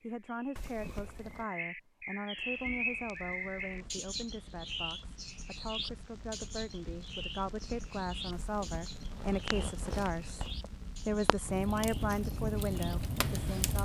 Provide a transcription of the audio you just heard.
He had drawn his chair close to the fire, and on a table near his elbow were arranged the open dispatch box, a tall crystal jug of Burgundy with a goblet-shaped glass on a salver, and a case of cigars. There was the same wire blind before the window, the same